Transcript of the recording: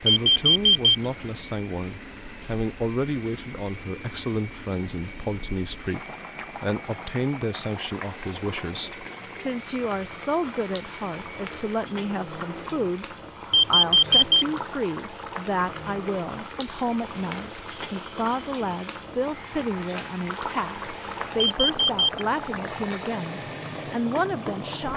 Pembrokeshire was not less sanguine, having already waited on her excellent friends in Pulteney Street and obtained their sanction of his wishes. Since you are so good at heart as to let me have some food, I'll set you free, that I will. Went home at night and saw the lad still sitting there on his hat. They burst out laughing at him again, and one of them shot